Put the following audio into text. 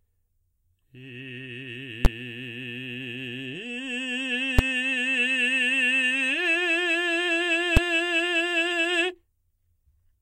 (no speech)